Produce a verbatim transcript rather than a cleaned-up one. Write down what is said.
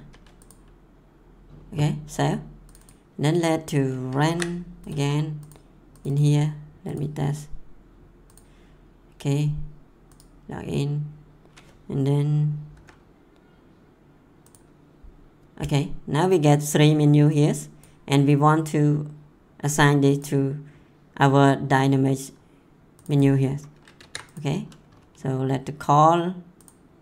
Okay, save. Then let to run again in here. Let me test. Okay, log in, and then okay, now we get three menu here, and we want to assign this to our dynamic menu here. Okay, so let the call